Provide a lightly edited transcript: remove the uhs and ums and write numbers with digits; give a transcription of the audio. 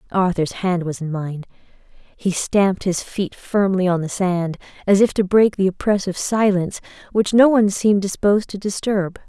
Arthur's hand was in mine. He stamped his feet firmly on the sand, as if to break the oppressive silence which no one seemed disposed to disturb.